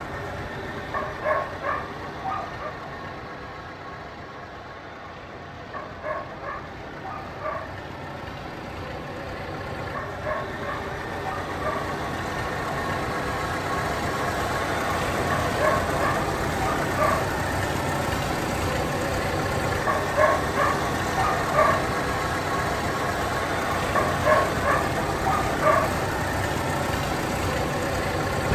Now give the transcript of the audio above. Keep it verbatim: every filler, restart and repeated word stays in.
(no speech)